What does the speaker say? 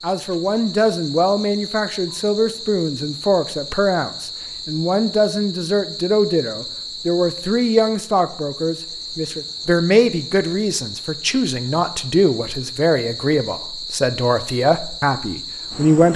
As for 1 dozen well-manufactured silver spoons and forks at per ounce, and 1 dozen dessert ditto, there were 3 young stockbrokers, Mr. There may be good reasons for choosing not to do what is very agreeable, said Dorothea, happy, when he went